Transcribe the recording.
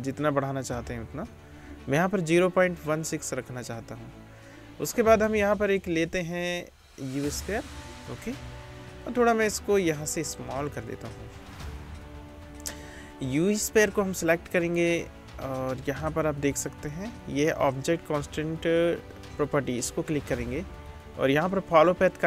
जितना बढ़ाना चाहते हैं उतना। मैं यहाँ पर 0.16 रखना चाहता हूँ। उसके बाद हम यहाँ पर एक लेते हैं u², ओके, और थोड़ा मैं इसको यहाँ से स्मॉल कर देता हूँ। u² को हम सिलेक्ट करेंगे और यहाँ पर आप देख सकते हैं ये ऑब्जेक्ट कांस्टेंट प्रॉपर्टी, इसको क्लिक करेंगे और यहाँ पर फॉलो पैथ